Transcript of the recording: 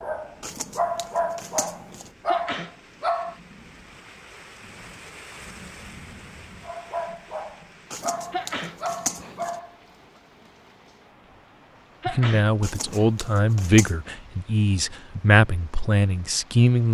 Now with its old-time vigor and ease, mapping, planning, scheming